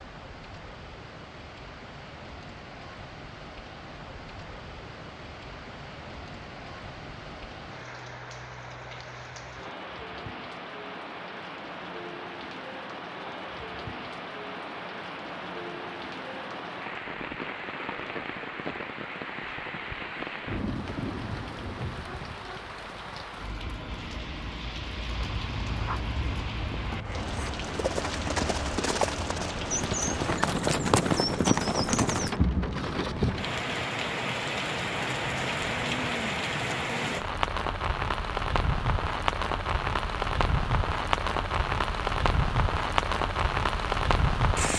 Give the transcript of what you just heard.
(no speech)